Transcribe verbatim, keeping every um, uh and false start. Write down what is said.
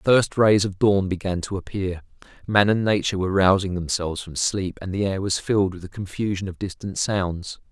First rays of dawn began to appear. Man and nature were rousing themselves from sleep, and the air was filled with the confusion of distant sounds.